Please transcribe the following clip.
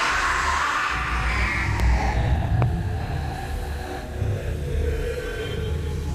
(no speech)